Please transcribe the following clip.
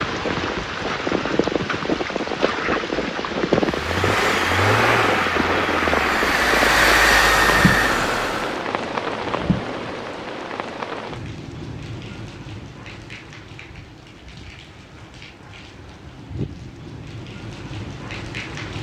(no speech)